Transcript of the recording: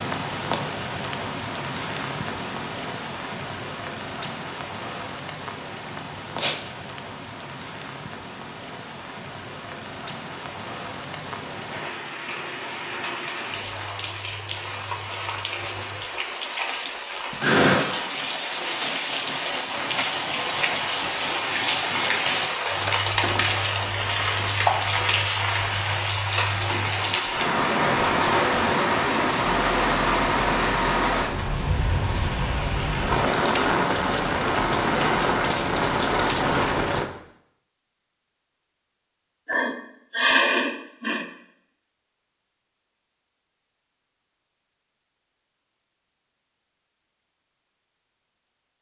(no speech)